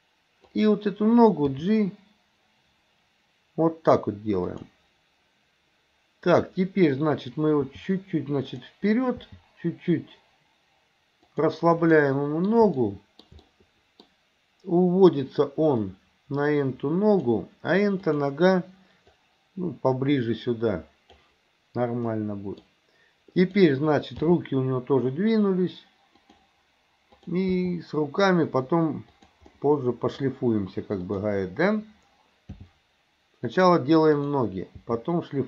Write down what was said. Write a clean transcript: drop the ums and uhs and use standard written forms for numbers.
И вот эту ногу G вот так вот делаем. Так, теперь, значит, мы его чуть-чуть, значит, вперед, чуть-чуть расслабляем ему ногу. Уводится он на эту ногу, а эта нога, ну, поближе сюда. Нормально будет. Теперь, значит, руки у него тоже двинулись. И с руками потом позже пошлифуемся, как бы говорит, да? Сначала делаем ноги, потом шлифуем.